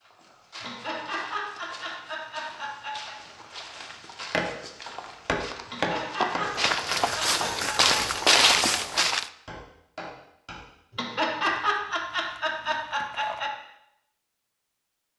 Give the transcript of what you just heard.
(no speech)